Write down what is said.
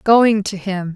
going to him.